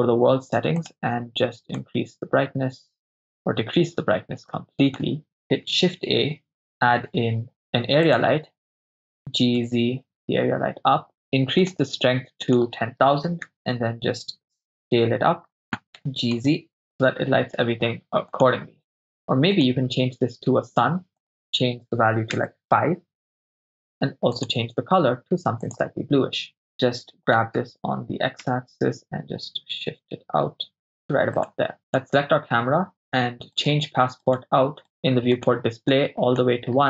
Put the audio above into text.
for the world settings and just increase the brightness or decrease the brightness completely. Hit Shift A, add in an area light, GZ, the area light up, increase the strength to 10,000 and then just scale it up, GZ, so that it lights everything accordingly. Or maybe you can change this to a sun, change the value to like 5, and also change the color to something slightly bluish. Just grab this on the x-axis and just shift it out right about there. Let's select our camera and change passport out in the viewport display all the way to 1.